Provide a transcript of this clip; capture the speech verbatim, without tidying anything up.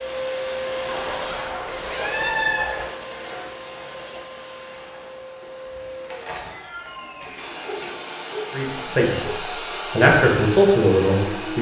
Satan, and after consulting a little, he